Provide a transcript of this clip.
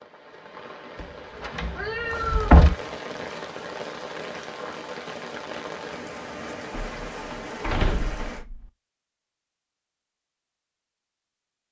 (no speech)